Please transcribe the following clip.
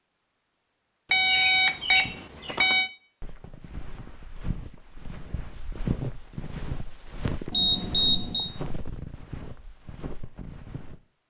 (no speech)